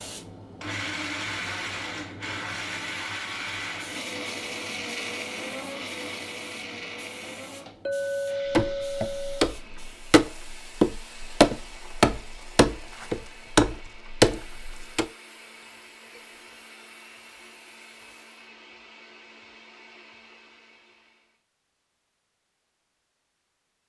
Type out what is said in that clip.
(no speech)